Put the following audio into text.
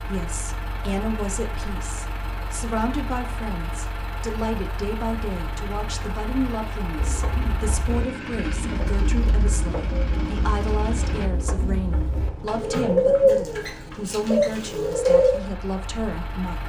Yes, Anna was at peace, surrounded by friends, delighted day by day to watch the budding loveliness, the sportive grace of Gertrude Eversley, the idolized heirs of Raynham, loved him but little, whose only virtue was that he had loved her much.